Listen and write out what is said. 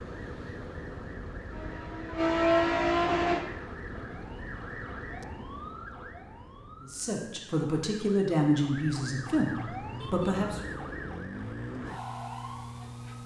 Search for the particular damaging pieces of film, but perhaps